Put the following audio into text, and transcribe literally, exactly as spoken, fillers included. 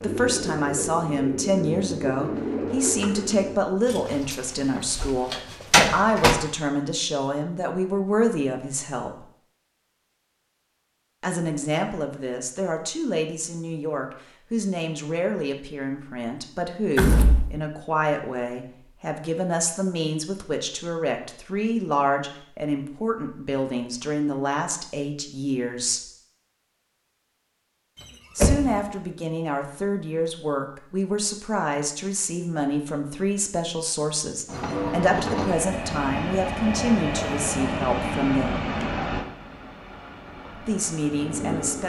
The first time I saw him ten years ago, he seemed to take but little interest in our school, but I was determined to show him that we were worthy of his help. As an example of this, there are two ladies in New York whose names rarely appear in print, but who, in a quiet way, have given us the means with which to erect three large and important buildings during the last eight years. Soon after beginning our third year's work, we were surprised to receive money from three special sources, and up to the present time we have continued to receive help from them. These meetings and especially